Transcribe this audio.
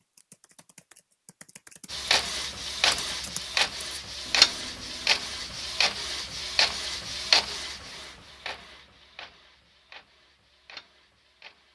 (no speech)